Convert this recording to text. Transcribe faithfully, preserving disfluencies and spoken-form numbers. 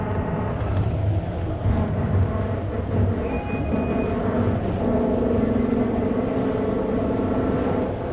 (no speech)